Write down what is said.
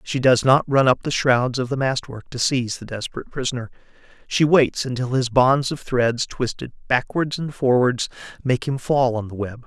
She does not run up the shrouds of the mastwork to seize the desperate prisoner. She waits until his bonds of threads, twisted backwards and forwards, make him fall on the web.